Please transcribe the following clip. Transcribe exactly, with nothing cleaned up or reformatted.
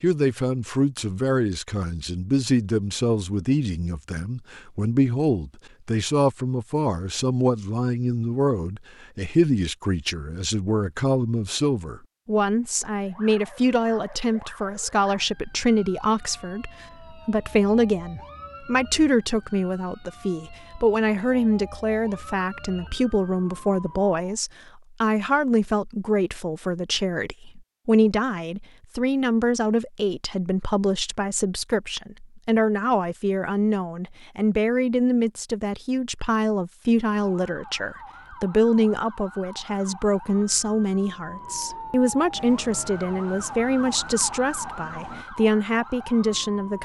Here they found fruits of various kinds, and busied themselves with eating of them, when, behold, they saw from afar, somewhat lying in the road, a hideous creature, as it were a column of silver. Once I made a futile attempt for a scholarship at Trinity, Oxford, but failed again. My tutor took me without the fee, but when I heard him declare the fact in the pupil room before the boys, I hardly felt grateful for the charity. When he died, three numbers out of eight had been published by subscription, and are now, I fear, unknown, and buried in the midst of that huge pile of futile literature, the building up of which has broken so many hearts. He was much interested in and was very much distressed by the unhappy condition of the